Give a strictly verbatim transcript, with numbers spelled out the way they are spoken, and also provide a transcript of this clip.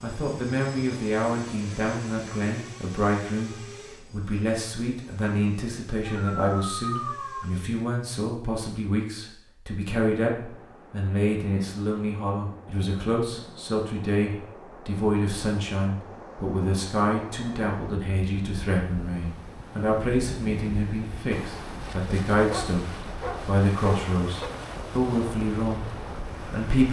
I thought the memory of the hour he was down in that glen, a bridegroom, would be less sweet than the anticipation that I was soon, in a few months or possibly weeks, to be carried out and laid in its lonely hollow. It was a close, sultry day, devoid of sunshine, but with a sky too dappled and hazy to threaten rain. And our place of meeting had been fixed at the guide stone by the crossroads, though willfully wrong, and people